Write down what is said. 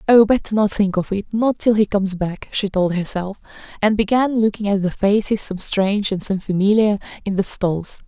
"I will better not think of it, not till he comes back," she told herself, and began looking at the faces, some strange and some familiar, in the stalls.